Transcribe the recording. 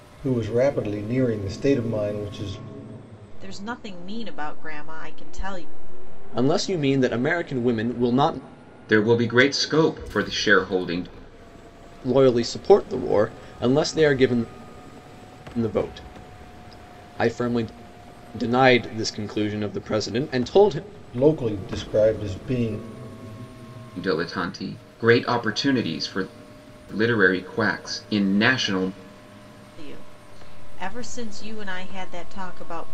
who was rapidly nearing the state of mind which is... There's nothing mean about Grandma, I can tell you. Unless you mean that American women will not... There will be great scope for the shareholding. ...loyally support the war, unless they are given the vote. I firmly denied this conclusion of the President and told him... Locally described as being... dilettanti. Great opportunities for literary quacks in national... Ever since you and I had that talk about